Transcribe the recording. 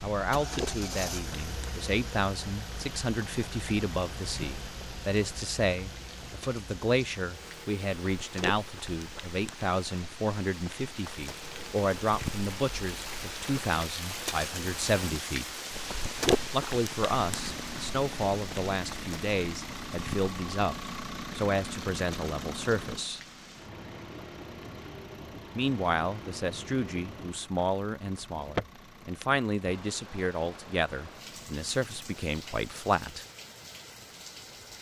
Our altitude that evening was 8,650 feet above the sea. That is to say, at the foot of the glacier, we had reached an altitude of 8,450 feet, or a drop from the Butchers of 2,570 feet. Luckily for us, the snowfall of the last few days had filled these up, so as to present a level surface. Meanwhile, the sastrugi grew smaller and smaller, and finally they disappeared altogether, and the surface became quite flat.